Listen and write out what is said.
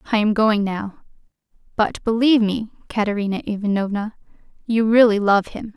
I am going now. But believe me, Katerina Ivanovna, you really love him.